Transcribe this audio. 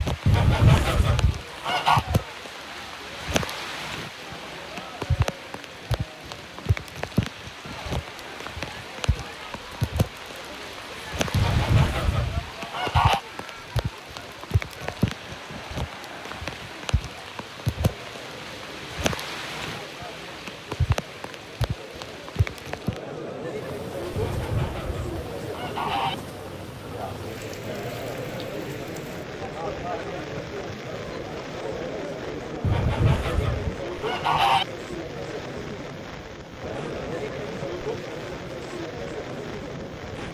(no speech)